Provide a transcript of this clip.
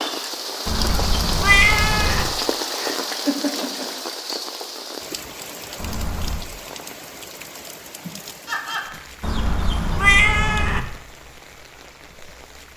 (no speech)